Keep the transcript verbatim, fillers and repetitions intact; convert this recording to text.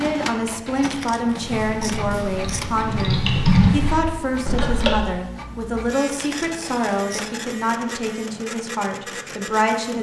on a splint-bottomed chair in the doorway, pondering. He thought first of his mother, with a little secret sorrow that he could not have taken to his heart, the bride she had